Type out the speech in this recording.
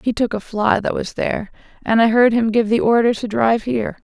He took a fly that was there, and I heard him give the order to drive here.